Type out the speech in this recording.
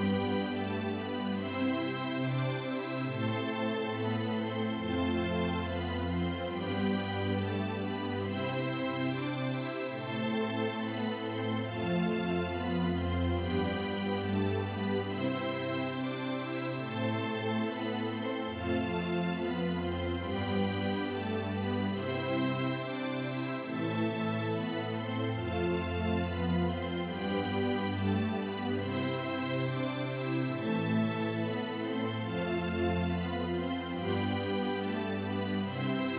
(no speech)